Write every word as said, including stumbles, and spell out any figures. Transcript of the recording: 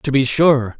To be sure,